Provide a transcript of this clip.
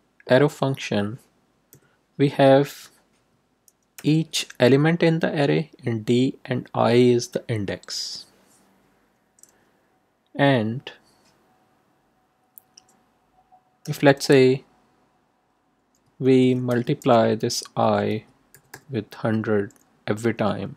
arrow function, we have each element in the array in D and I is the index. And if let's say we multiply this I with 100 every time,